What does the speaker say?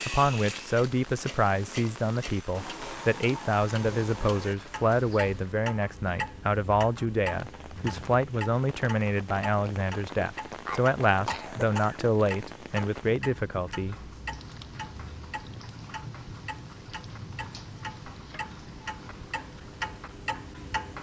Upon which so deep a surprise seized on the people, that 8,000 of his opposers fled away the very next night out of all Judea, whose flight was only terminated by Alexander's death. So at last, though not till late, and with great difficulty,